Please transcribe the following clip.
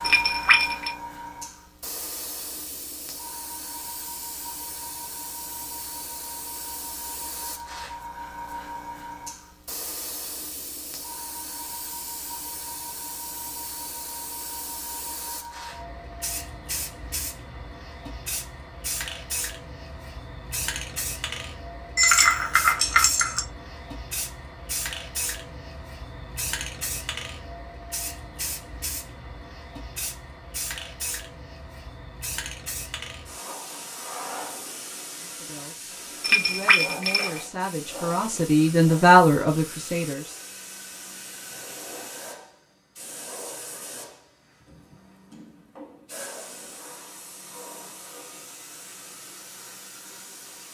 He dreaded more their savage ferocity than the valor of the Crusaders.